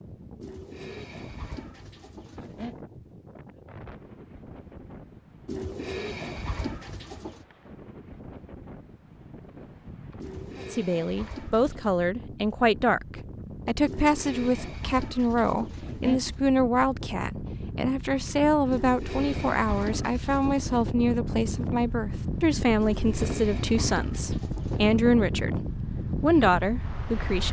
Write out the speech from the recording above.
Betsy Bailey, both colored and quite dark. I took passage with Captain Rowe in the schooner Wildcat, and after a sail of about 24 hours, I found myself near the place of my birth. Richard's family consisted of 2 sons, Andrew and Richard, 1 daughter, Lucretia.